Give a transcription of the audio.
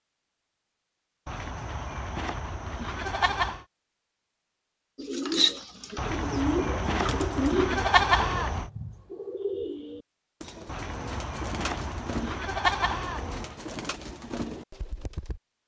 (no speech)